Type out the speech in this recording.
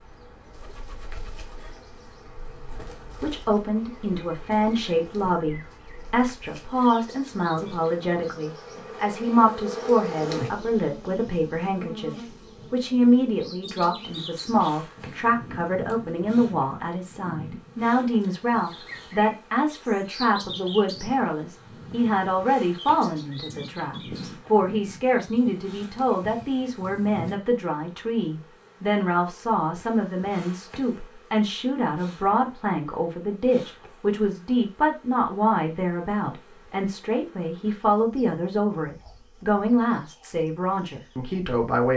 which opened into a fan-shaped lobby. Astra paused and smiled apologetically as he mopped his forehead and upper lip with a paper handkerchief, which he immediately dropped into the small, trap-covered opening in the wall at his side. Now deems Ralph that as for a trap of the Wood Perilous, he had already fallen into the trap, for he scarce needed to be told that these were men of the Dry Tree. Then Ralph saw some of the men stoop and shoot out a broad plank over the ditch, which was deep but not wide thereabout, and straightway he followed the others over it, going last save Roger. Quito by way